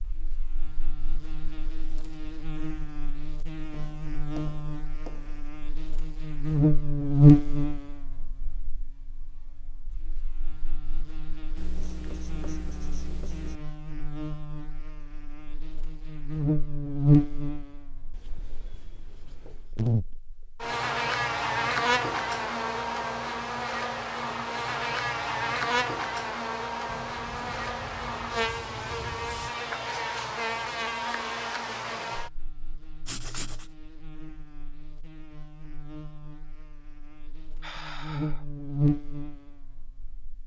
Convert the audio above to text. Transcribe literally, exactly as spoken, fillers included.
(no speech)